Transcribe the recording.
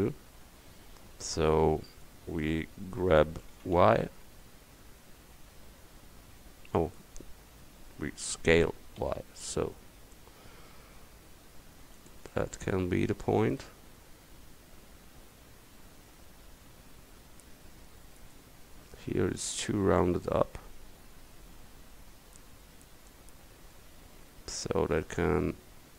So we grab y. Oh, we scale y. So that can be the point. Here it's too rounded up. So that can